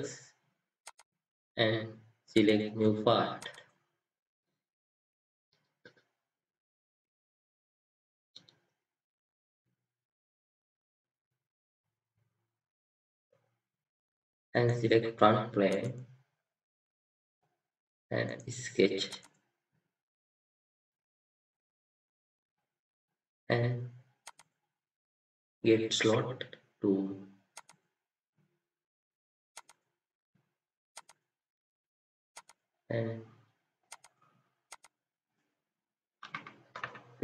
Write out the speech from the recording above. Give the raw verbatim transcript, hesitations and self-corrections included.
and select new part. And select front plane and sketch and get slot to and